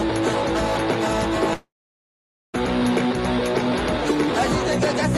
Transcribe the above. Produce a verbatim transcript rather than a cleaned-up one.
(no speech)